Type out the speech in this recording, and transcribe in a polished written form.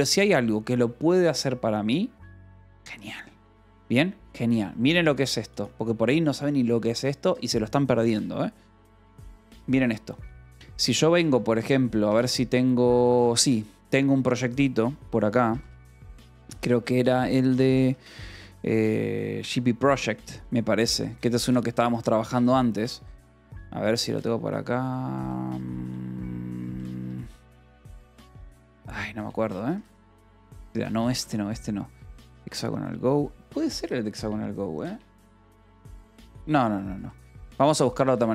Pero si hay algo que lo puede hacer para mí, genial. Bien, genial. Miren lo que es esto, porque por ahí no saben ni lo que es esto y se lo están perdiendo, ¿eh? Miren esto. Si yo vengo, por ejemplo, a ver si tengo... Sí, tengo un proyectito por acá. Creo que era el de GP Project, me parece. Que este es uno que estábamos trabajando antes. A ver si lo tengo por acá. Ay, no me acuerdo, ¿eh? No, este no. Hexagonal Go. Puede ser el de Hexagonal Go, ¿eh? No. Vamos a buscarlo de otra manera.